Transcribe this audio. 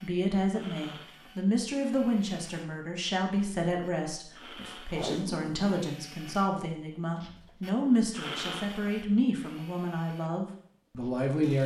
Be it as it may, the mystery of the Winchester murder shall be set at rest. If patience or intelligence can solve the enigma, no mystery shall separate me from the woman I love. The lively